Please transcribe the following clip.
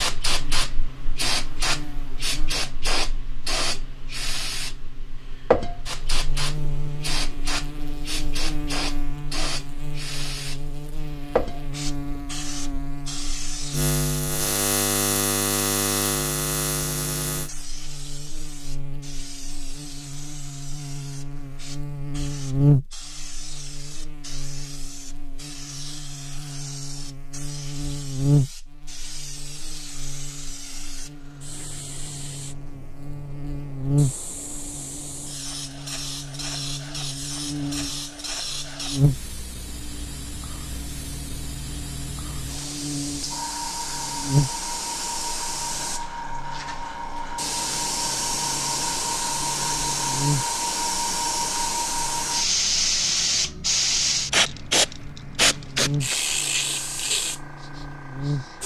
(no speech)